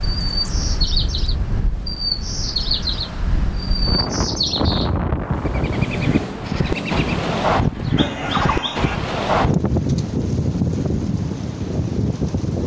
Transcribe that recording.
(no speech)